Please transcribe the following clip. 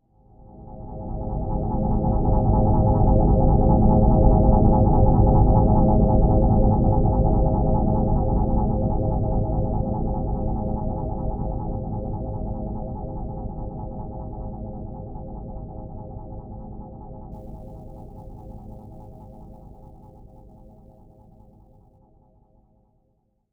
(no speech)